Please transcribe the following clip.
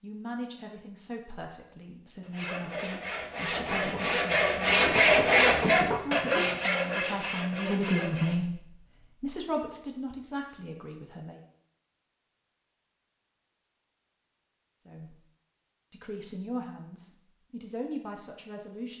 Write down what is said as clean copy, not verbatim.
You manage everything so perfectly, said Lady Nutcombe, as she placed the cigarettes in. I dare say, if I can, you will agree with me. Mrs. Roberts did not exactly agree with her maid. So, decrease in your hands. It is only by such resolution